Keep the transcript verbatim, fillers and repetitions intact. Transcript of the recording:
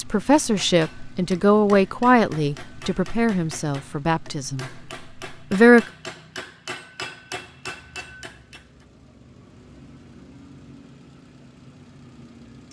professorship and to go away quietly to prepare himself for baptism. Varric